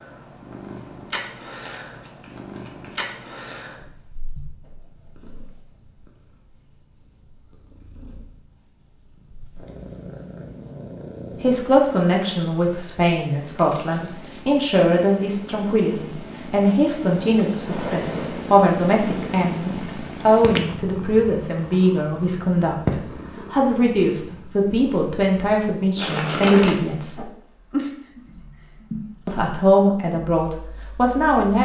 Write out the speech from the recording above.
His close connection with Spain and Scotland ensured his tranquility, and his continued successes over domestic enemies, owing to the prudence and vigour of his conduct, had reduced the people to entire submission and obedience. At home and abroad, was now in